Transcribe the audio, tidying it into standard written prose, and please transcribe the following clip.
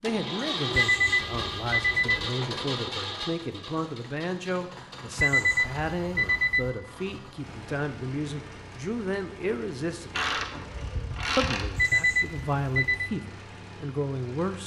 They had mega visions. Oh, Liza leaned before the clinkety clunk of the banjo, the sound of padding, and thud of feet keeping time to the music drew them irresistibly. Suddenly attacked with a violent fever, and growing worse